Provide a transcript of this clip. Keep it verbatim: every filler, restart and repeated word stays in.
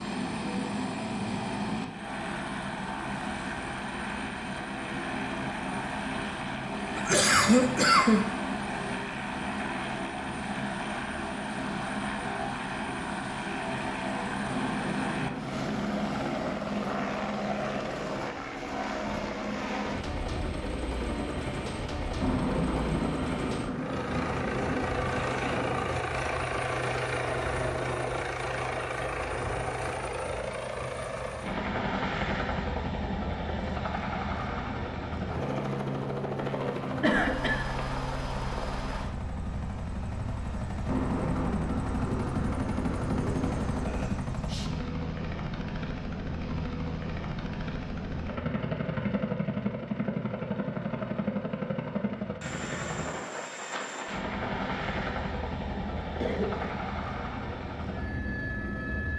(no speech)